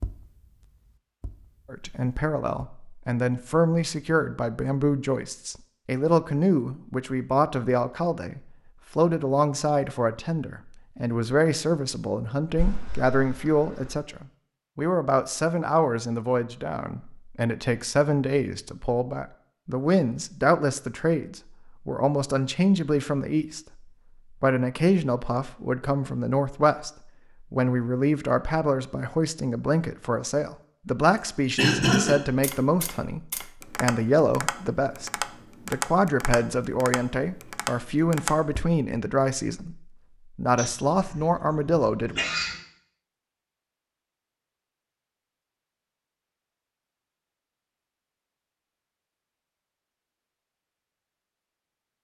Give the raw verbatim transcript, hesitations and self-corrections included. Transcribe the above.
and parallel, and then firmly secured by bamboo joists. A little canoe, which we bought of the alcalde, floated alongside for a tender, and was very serviceable in hunting, gathering fuel, et cetera. We were about seven hours in the voyage down, and it takes seven days to pull back. The winds, doubtless the trades, were almost unchangeably from the east, but an occasional puff would come from the northwest, when we relieved our paddlers by hoisting a blanket for a sail. The black species is said to make the most honey, and the yellow the best. The quadrupeds of the Oriente are few and far between in the dry season. Not a sloth nor armadillo did we.